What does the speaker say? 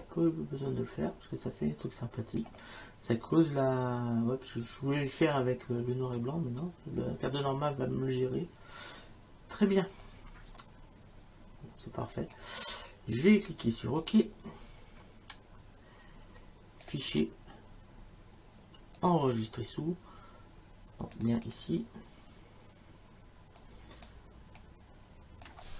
Pas besoin de le faire parce que ça fait un truc sympathique. Ça creuse la... Ouais, parce que je voulais le faire avec le noir et blanc, mais non, la carte de normal va me le gérer. Très bien. C'est parfait. Je vais cliquer sur OK. Fichier. Enregistrer sous. Donc, bien ici.